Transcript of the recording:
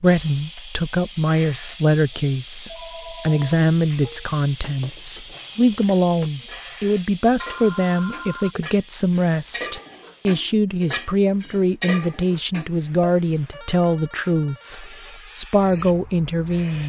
Breton took up Meyer's letter case and examined its contents. "Leave them alone. It would be best for them if they could get some rest," issued his peremptory invitation to his guardian to tell the truth. Spargo intervened.